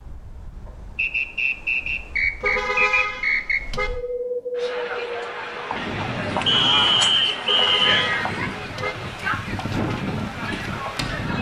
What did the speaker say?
(no speech)